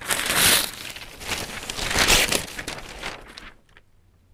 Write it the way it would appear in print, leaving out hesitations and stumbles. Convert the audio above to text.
(no speech)